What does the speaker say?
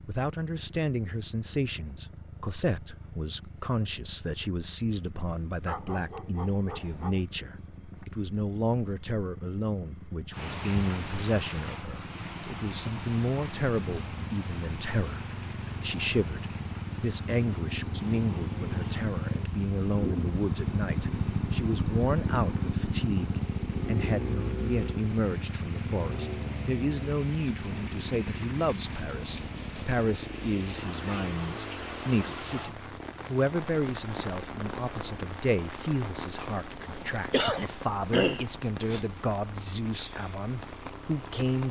Without understanding her sensations, Cosette was conscious that she was seized upon by that black enormity of nature. It was no longer terror alone which was gaining possession of her. It was something more terrible even than terror. She shivered. This anguish was mingled with her terror at being alone in the woods at night. She was worn out with fatigue, and had not yet emerged from the forest. There is no need for him to say that he loves Paris. Paris is his mind's native city. Whoever buries himself in the opposite of day feels his heart contract. The father Iskander, the god Zeus Ammon, who came